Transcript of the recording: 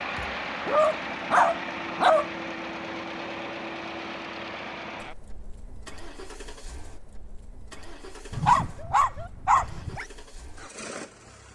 (no speech)